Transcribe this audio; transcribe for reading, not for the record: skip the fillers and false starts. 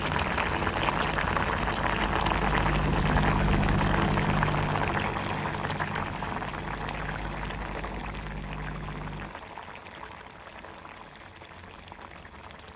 (no speech)